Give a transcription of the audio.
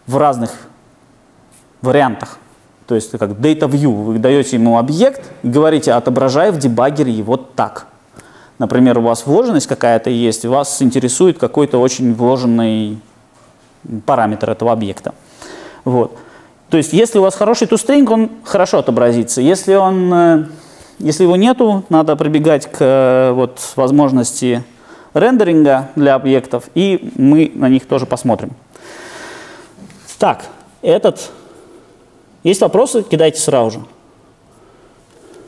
в разных вариантах. То есть как data view. Вы даете ему объект и говорите, отображай в дебаггере его так. Например, у вас вложенность какая-то есть, вас интересует какой-то очень вложенный параметр этого объекта. Вот. То есть если у вас хороший toString, он хорошо отобразится. Если его нету, надо прибегать к возможности рендеринга для объектов, и мы на них тоже посмотрим. Так, есть вопросы? Кидайте сразу же.